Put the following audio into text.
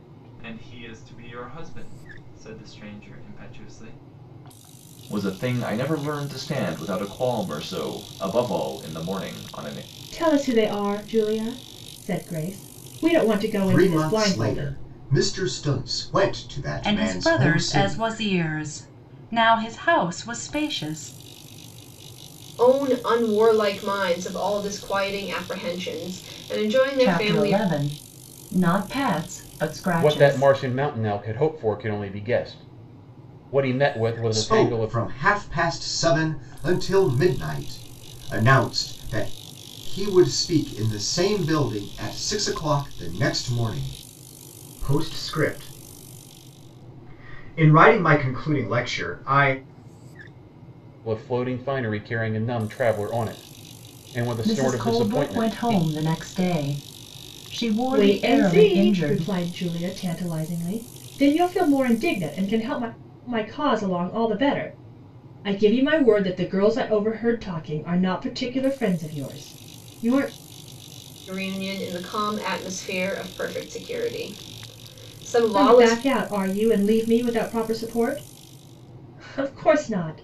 And he is to be your husband, said the stranger impetuously. Was a thing I never learned to stand without a qualm or so, above all in the morning on an... Tell us who they are, Julia, said Grace. We don't want to go into this blindfolded. 3 months later, Mr. Stuntz went to that and man's his brothers as was ears. Now his house was spacious. Own unwarlike minds of all disquieting apprehensions, and enjoying their family... Chapter 11. Not pats, but scratches. What that Martian mountain elk had hoped for can only be guessed. What he met with was a tangle of... from 7:30 until midnight, announced that he would speak in the same building at 6 o'clock the next morning. Postscript. In writing my concluding lecture, with floating finery carrying a numb traveler on it, and with a snort of disappointment... Mrs. Colebrook went home the next day. She wore the air of an injured... replied Julia tantalizingly. Then you'll feel more indignant and can help my cause along all the better. I give you my word that the girls I overheard talking are not particular friends of yours. Your reunion in the calm atmosphere of perfect security. Some lawless... back out, are you, and leave me without proper support? Of course not.